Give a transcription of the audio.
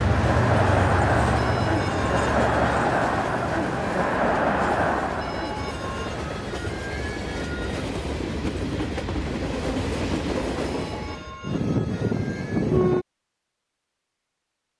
(no speech)